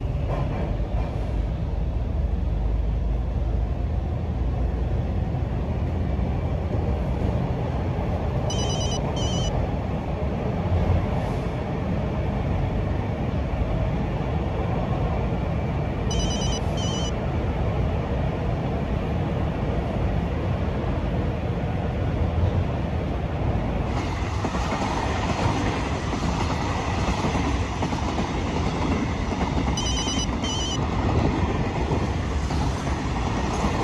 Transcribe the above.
(no speech)